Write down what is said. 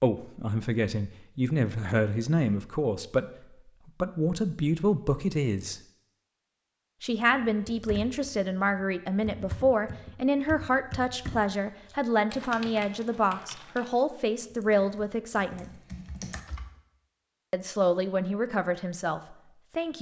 Oh, I'm forgetting. You've never heard his name, of course, but what a beautiful book it is." She had been deeply interested in Marguerite a minute before, and in her heart-touched pleasure had leant upon the edge of the box, her whole face thrilled with excitement. He said slowly when he recovered himself, "Thank